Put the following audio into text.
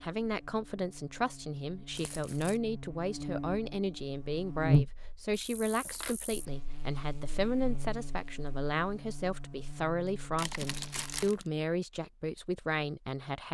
Having that confidence and trust in him, she felt no need to waste her own energy in being brave, so she relaxed completely and had the feminine satisfaction of allowing herself to be thoroughly frightened. Filled Mary's jackboots with rain and had